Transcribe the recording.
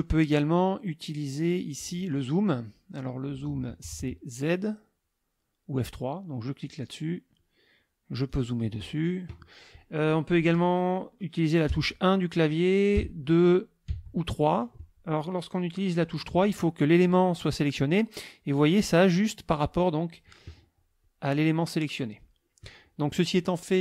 Je peux également utiliser ici le zoom. Alors le zoom c'est Z ou F3, donc je clique là-dessus, je peux zoomer dessus. On peut également utiliser la touche 1 du clavier, 2 ou 3. Alors lorsqu'on utilise la touche 3, il faut que l'élément soit sélectionné, et vous voyez ça ajuste par rapport donc à l'élément sélectionné. Donc ceci étant fait,